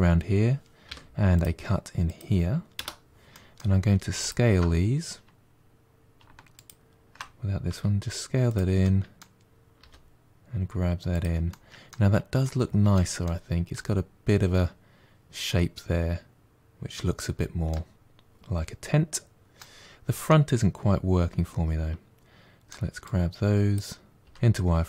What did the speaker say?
around here and a cut in here, and I'm going to scale these without this one, just scale that in and grab that in. Now that does look nicer, I think. It's got a bit of a shape there which looks a bit more like a tent. The front isn't quite working for me though, so let's grab those into wireframe